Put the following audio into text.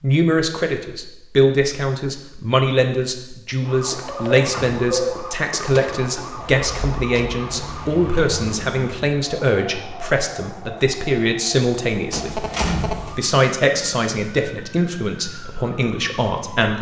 Numerous creditors, bill discounters, money lenders, jewelers, lace vendors, tax collectors, gas company agents, all persons having claims to urge pressed them at this period simultaneously, besides exercising a definite influence upon English art and